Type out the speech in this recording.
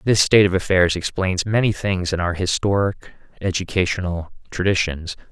This state of affairs explains many things in our historic, educational traditions,